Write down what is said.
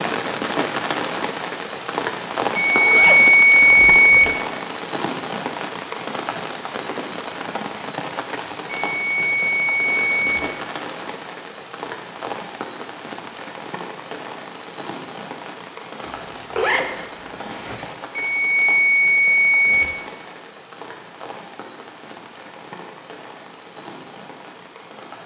(no speech)